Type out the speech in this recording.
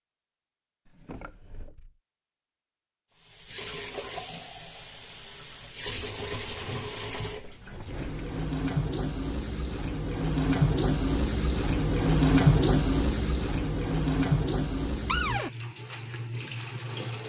(no speech)